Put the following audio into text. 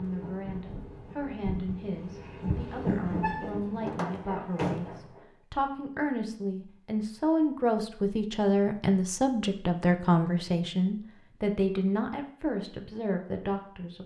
on the veranda, her hand in his, the other arm thrown lightly about her waist, talking earnestly and so engrossed with each other and the subject of their conversation that they did not at first observe the doctor's